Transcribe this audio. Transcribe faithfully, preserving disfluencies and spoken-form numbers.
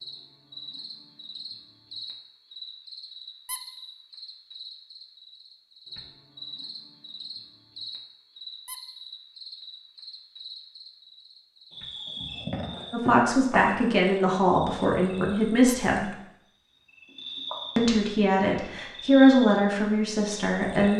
The fox was back again in the hall before anyone had missed him. Entered, he added, "Here is a letter from your sister, and